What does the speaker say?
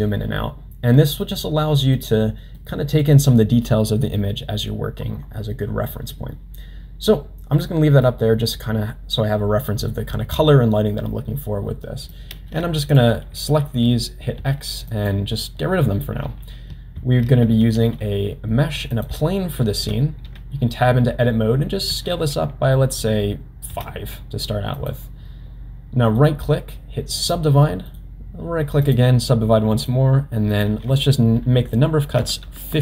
zoom in and out. And this just allows you to kind of take in some of the details of the image as you're working as a good reference point. So I'm just going to leave that up there just kind of so I have a reference of the kind of color and lighting that I'm looking for with this. And I'm just going to select these, hit X, and just get rid of them for now. We're going to be using a mesh and a plane for the scene. You can tab into edit mode and just scale this up by, let's say, 5 to start out with. Now right click, hit subdivide, right click again, subdivide once more, and then let's just make the number of cuts 50.